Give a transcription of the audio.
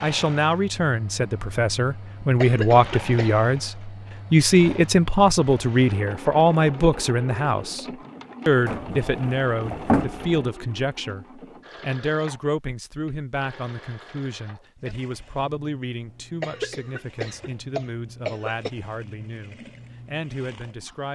"I shall now return," said the professor, when we had walked a few yards. "You see, it's impossible to read here, for all my books are in the house." Third, if it narrowed, the field of conjecture, and Darrow's gropings threw him back on the conclusion that he was probably reading too much significance into the moods of a lad he hardly knew, and who had been described